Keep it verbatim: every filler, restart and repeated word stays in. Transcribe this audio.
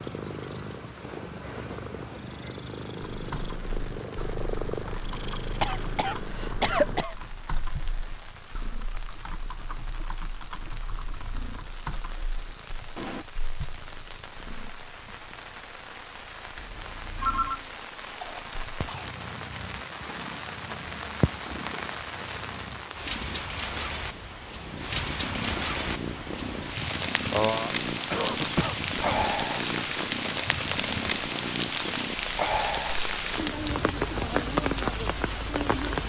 (no speech)